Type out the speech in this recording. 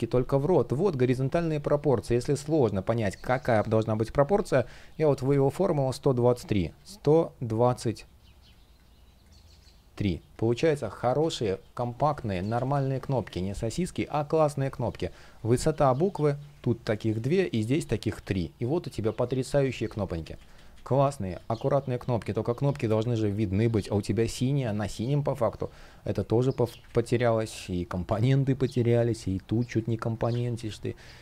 только в рот. Вот горизонтальные пропорции. Если сложно понять, какая должна быть пропорция, я вот вывел формулу 123. 123. Получается хорошие, компактные, нормальные кнопки. Не сосиски, а классные кнопки. Высота буквы, тут таких 2 и здесь таких 3. И вот у тебя потрясающие кнопоньки. Классные, аккуратные кнопки, только кнопки должны же видны быть, а у тебя синяя, на синем по факту. Это тоже потерялось, и компоненты потерялись, и тут чуть не компонентишь ты.